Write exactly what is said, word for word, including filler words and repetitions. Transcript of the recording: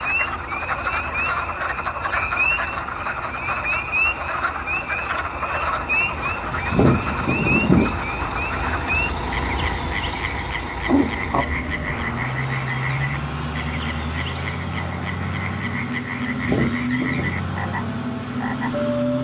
(no speech)